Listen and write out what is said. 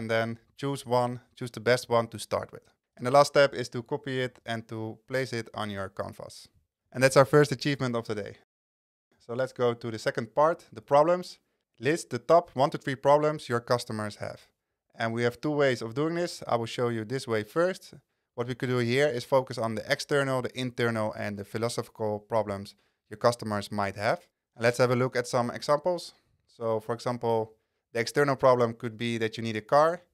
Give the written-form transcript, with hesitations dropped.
and then choose the best one to start with. And the last step is to copy it and to place it on your canvas. And that's our first achievement of the day. So let's go to the second part, the problems. List the top 1 to 3 problems your customers have. And we have 2 ways of doing this. I will show you this way first. What we could do here is focus on the external, the internal, and the philosophical problems your customers might have. And let's have a look at some examples. So for example, the external problem could be that you need a car